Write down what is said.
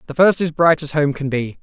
The first is bright as home can be.